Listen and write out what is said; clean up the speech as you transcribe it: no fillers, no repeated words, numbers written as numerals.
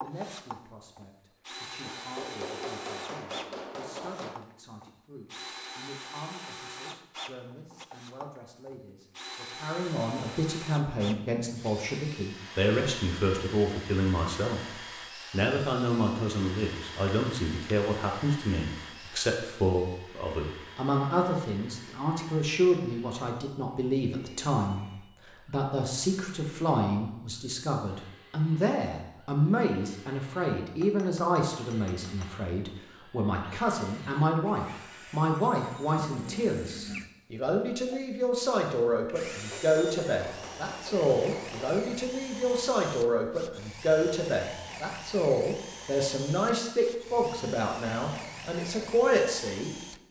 The next good prospect, achieved partly in 1912, was splendid with exciting groups, in which army officers, journalists and well-dressed ladies were carrying on a bitter campaign against the Bolsheviki. They arrest me first of all for killing myself. Now that I know my cousin lives, I don't seem to care what happens to me, except for others. Among other things, the article assured me what I did not believe at the time, that the secret of flying was discovered. And there, amazed and afraid, even as I stood amazed and afraid, were my cousin and my wife white and tearless. "You've only to leave your side door open and go to bed. That's all. You've only to leave your side door open and go to bed. That's all. There's some nice thick fogs about now, and it's a quiet sea."